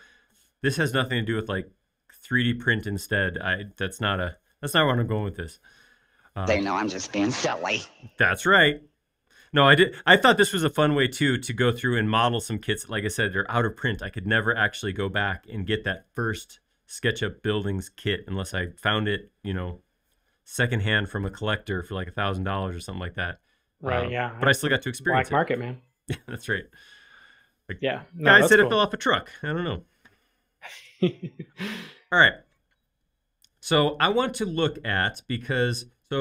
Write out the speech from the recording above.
This has nothing to do with like 3D print instead. That's not where I'm going with this. They know I'm just being silly. That's right. No, I thought this was a fun way too to go through and model some kits. Like I said, they're out of print. I could never actually go back and get that first SketchUp Buildings kit unless I found it, you know, secondhand from a collector for like $1,000 or something like that. Right. Yeah. But I still got to experience it. Black market, man. Yeah, that's right. Like, yeah. No, guy said cool. It fell off a truck. I don't know. All right. So I want to look at, because